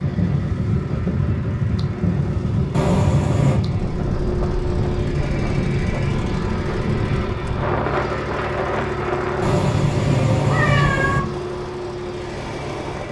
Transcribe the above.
(no speech)